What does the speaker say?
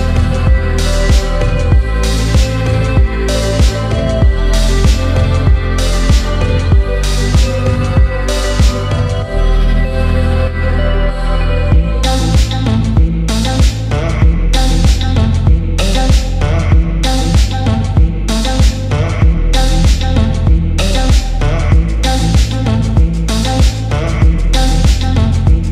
(no speech)